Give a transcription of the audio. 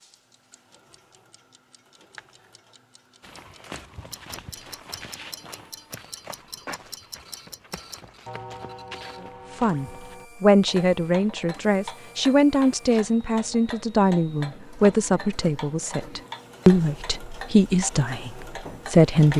Fun. When she had arranged her dress, she went downstairs and passed into the dining room, where the supper table was set. "Too late. He is dying," said Henry